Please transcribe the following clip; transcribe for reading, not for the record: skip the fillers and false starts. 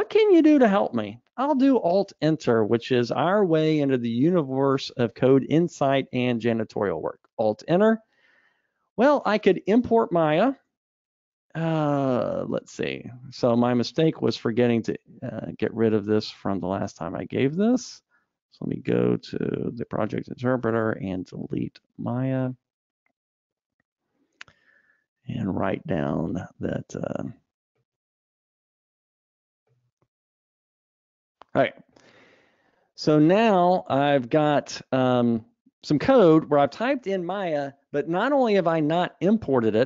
what can you do to help me? I'll do Alt-Enter, which is our way into the universe of Code Insight and janitorial work. Alt-Enter. Well, I could import Maya. Let's see. So my mistake was forgetting to get rid of this from the last time I gave this. So let me go to the project interpreter and delete Maya. And write down that. All right. So now I've got some code where I've typed in Maya, but not only have I not imported it,